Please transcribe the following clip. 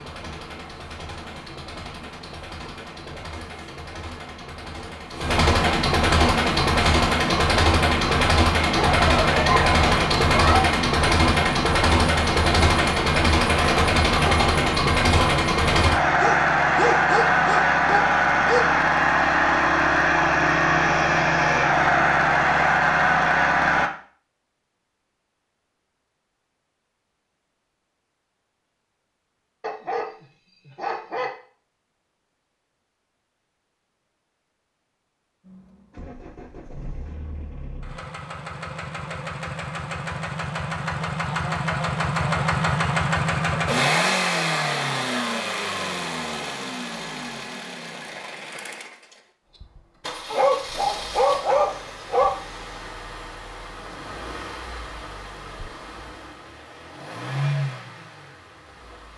(no speech)